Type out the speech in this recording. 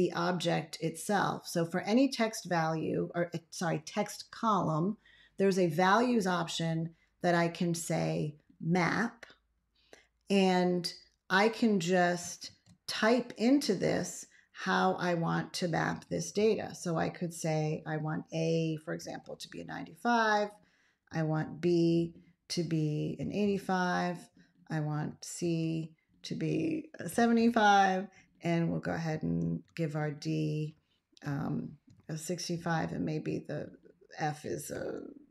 the object itself. So for any text text column, there's a values option that I can say map, and I can just type into this how I want to map this data. So I could say I want A, for example, to be a 95. I want B to be an 85. I want C to be a 75. And we'll go ahead and give our D a 65, and maybe the F is a